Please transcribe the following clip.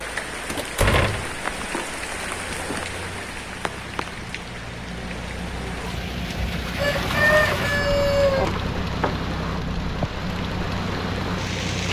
(no speech)